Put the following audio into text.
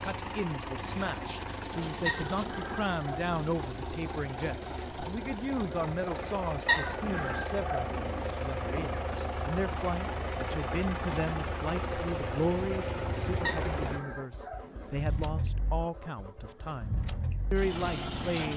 cut-ins were smashed so that they could not be crammed down over the tapering jets. And we could use our metal saws for cleaner severances at the other ends. In their flight, which had been to them a flight through the glories of the superheavenly universe, they had lost all count of time. Very light played